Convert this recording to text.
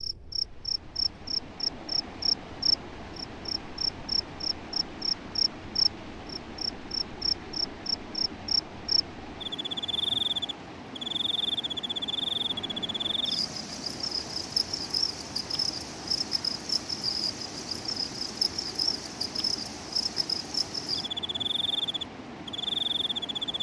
(no speech)